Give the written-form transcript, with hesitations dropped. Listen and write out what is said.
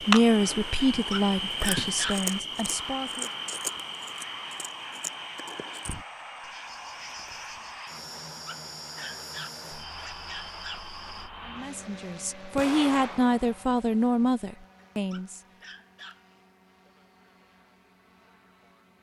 Mirrors repeated the light of precious stones and sparkled. Messengers, for he had neither father nor mother. James.